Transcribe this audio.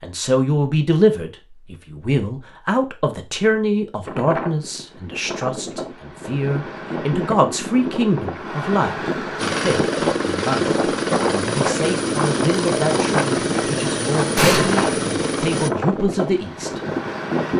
and so you will be delivered, if you will, out of the tyranny of darkness and distrust and fear into God's free kingdom of light and faith and love, and be safe from the wind of that tree which is more deadly than the fabled Upas of the East.